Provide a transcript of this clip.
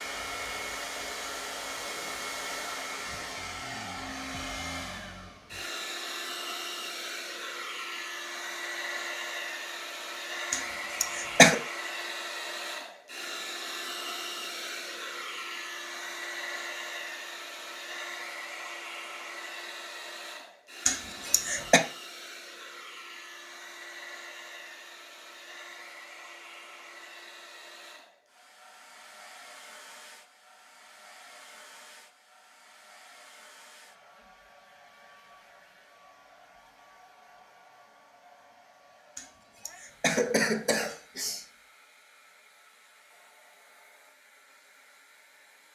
(no speech)